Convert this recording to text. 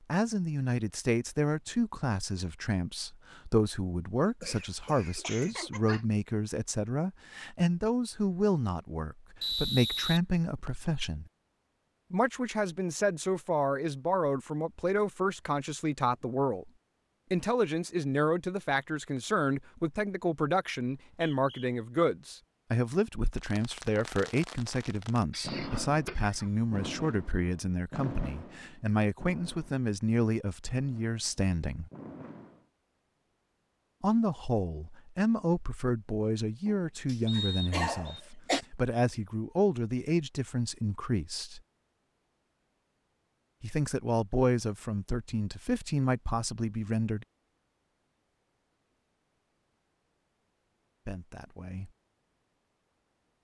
As in the United States, there are two classes of tramps: those who would work, such as harvesters, road makers, etc., and those who will not work, but make tramping a profession. Much which has been said so far is borrowed from what Plato first consciously taught the world. Intelligence is narrowed to the factors concerned with technical production and marketing of goods. I have lived with the tramps there for 8 consecutive months, besides passing numerous shorter periods in their company, and my acquaintance with them is nearly of 10 years' standing. On the whole, M.O. preferred boys a year or 2 younger than himself, but as he grew older, the age difference increased. He thinks that while boys of from 13 to 15 might possibly be rendered bent that way,